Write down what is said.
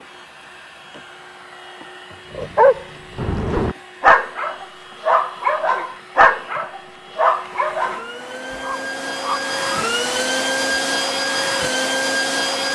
(no speech)